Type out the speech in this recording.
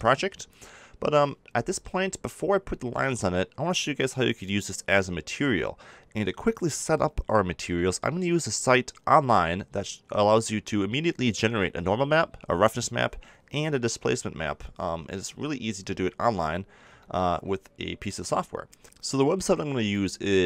project. But at this point, before I put the lines on it, I want to show you guys how you could use this as a material. And to quickly set up our materials, I'm going to use a site online that allows you to immediately generate a normal map, a roughness map, and a displacement map. It's really easy to do it online with a piece of software. So the website I'm going to use is